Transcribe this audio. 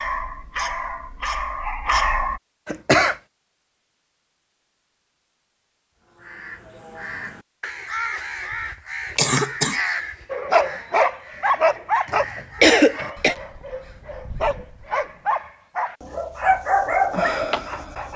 (no speech)